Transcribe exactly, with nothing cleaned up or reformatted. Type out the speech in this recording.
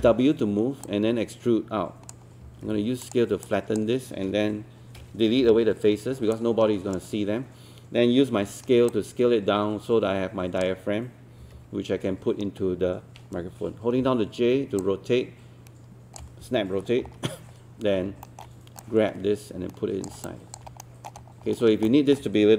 W to move, and then extrude out. I'm going to use scale to flatten this and then delete away the faces because nobody is going to see them. Then use my scale to scale it down so that I have my diaphragm, which I can put into the microphone. Holding down the J to rotate, snap rotate, then grab this and then put it inside. Okay, so if you need this to be a little